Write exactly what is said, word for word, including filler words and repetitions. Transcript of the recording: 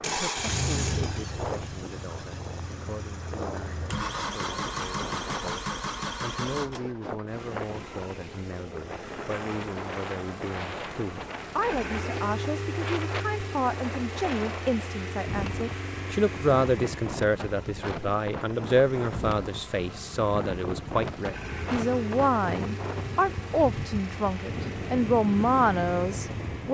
So testing is a big step in development, according to neuroscientist Paul. And to know this is whenever more so than in Melbourne, where reasons were very dim too. I like mister Ashurst because he has a kind heart and some genuine instincts, I answered. She looked rather disconcerted at this reply, and observing her father's face, saw that it was quite red. He's a wine. I've often drunk it, and Romanos.